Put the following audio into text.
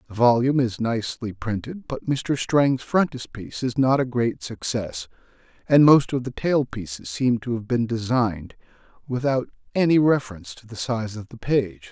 The volume is nicely printed, but Mr. Strang's frontispiece is not a great success, and most of the tailpieces seem to have been designed without any reference to the size of the page.